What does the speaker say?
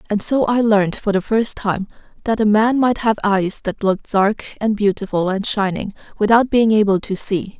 And so I learned for the first time that a man might have eyes that looked dark and beautiful and shining without being able to see.